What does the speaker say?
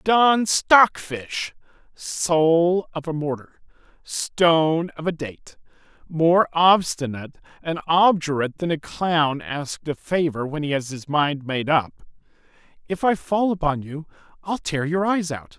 Don Stockfish, soul of a mortar, stone of a date. More obstinate and obdurate than a clown asked a favor when he has his mind made up. If I fall upon you, I'll tear your eyes out.